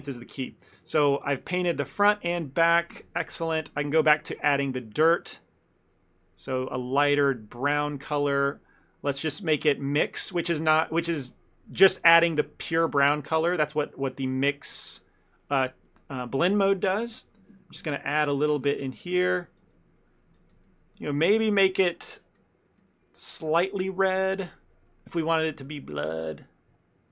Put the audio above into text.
is the key. So I've painted the front and back. Excellent. I can go back to adding the dirt. So a lighter brown color. Let's just make it mix, which is just adding the pure brown color. That's what the mix blend mode does. I'm just going to add a little bit in here. You know, maybe make it slightly red if we wanted it to be blood.